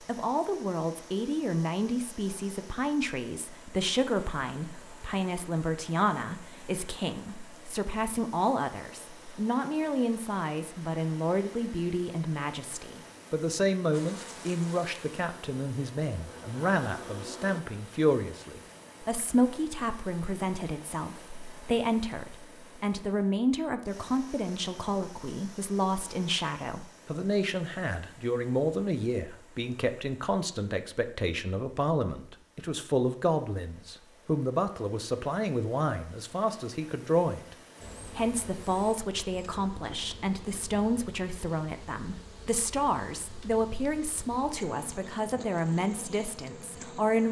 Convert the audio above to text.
Of all the world's 80 or 90 species of pine trees, the sugar pine, Pinus lambertiana, is king, surpassing all others, not merely in size, but in lordly beauty and majesty. But at the same moment, in rushed the captain and his men, and ran at them, stamping furiously. A smoky taproom presented itself. They entered, and the remainder of their confidential colloquy was lost in shadow. For the nation had, during more than a year, been kept in constant expectation of a parliament. It was full of goblins, whom the butler was supplying with wine as fast as he could draw it. Hence the falls which they accomplish, and the stones which are thrown at them. The stars, though appearing small to us because of their immense distance, are in